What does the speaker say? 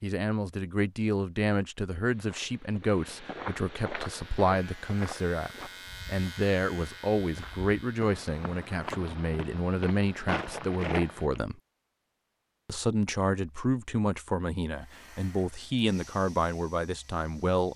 These animals did a great deal of damage to the herds of sheep and goats, which were kept to supply the commissariat, and there was always great rejoicing when a capture was made in one of the many traps that were laid for them. The sudden charge had proved too much for Mahina, and both he and the carbine were by this time well